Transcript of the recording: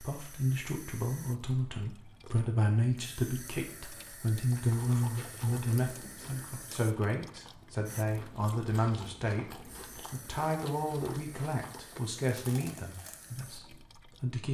Buffed, indestructible automaton, bred by nature to be kicked when things go wrong. So great, said they, are the demands of state. The tithe of all that we collect will scarcely meet them. And to keep